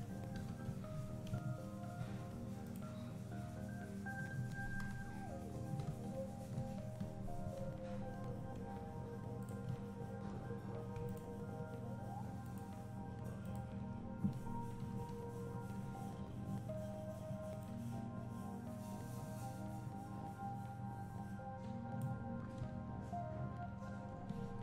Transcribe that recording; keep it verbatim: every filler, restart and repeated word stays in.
(no speech)